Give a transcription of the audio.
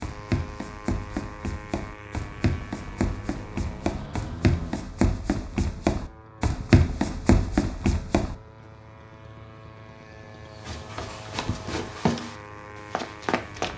(no speech)